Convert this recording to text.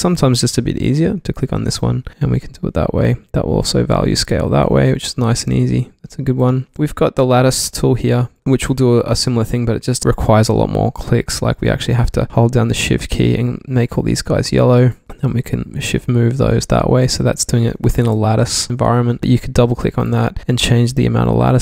sometimes just a bit easier to click on this one, and we can do it that way. That will also value scale that way, which is nice and easy. That's a good one. We've got the lattice tool here, which will do a similar thing, but it just requires a lot more clicks. Like we actually have to hold down the shift key and make all these guys yellow, and we can shift move those that way. So that's doing it within a lattice environment. You could double click on that and change the amount of lattice